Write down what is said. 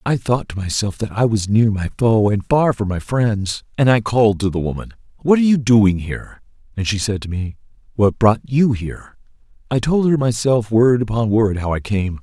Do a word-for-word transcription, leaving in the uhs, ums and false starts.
I thought to myself that I was near my foe and far from my friends, and I called to the woman, "What are you doing here?" And she said to me, "What brought you here?" I told her myself word upon word how I came.